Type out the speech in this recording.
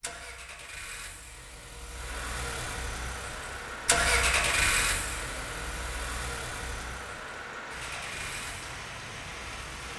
(no speech)